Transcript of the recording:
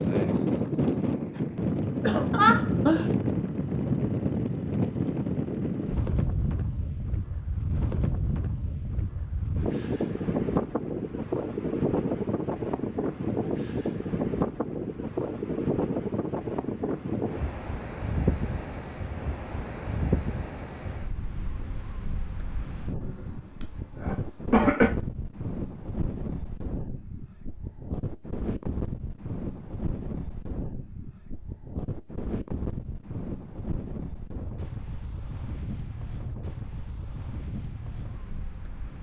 (no speech)